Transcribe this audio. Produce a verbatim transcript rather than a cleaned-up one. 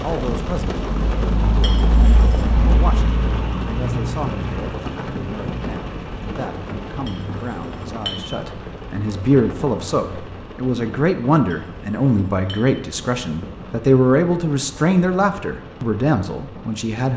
All those present were watching, and as they saw him there with that coming to the ground, his eyes shut, and his beard full of soap, it was a great wonder, and only by great discretion, that they were able to restrain their laughter. The damsel, when she had